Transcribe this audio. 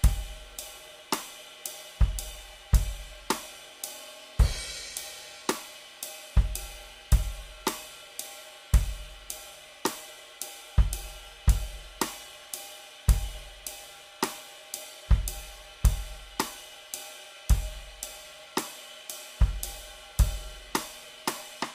(no speech)